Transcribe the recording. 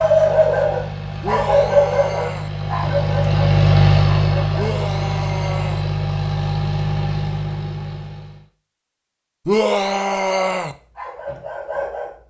(no speech)